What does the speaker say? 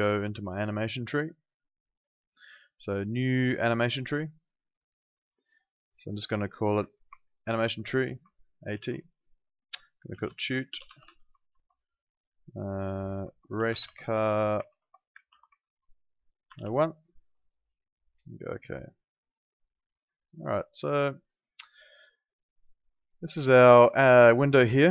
go into my animation tree. So new animation tree. So I'm just going to call it animation tree AT. I'm going to call it shoot race car 01. Okay. Alright, so this is our window here.